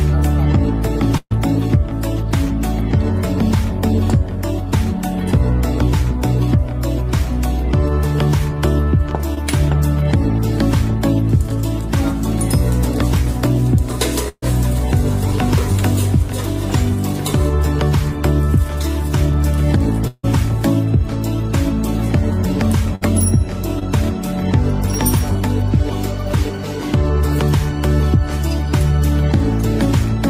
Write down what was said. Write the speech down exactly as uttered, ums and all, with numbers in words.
(no speech)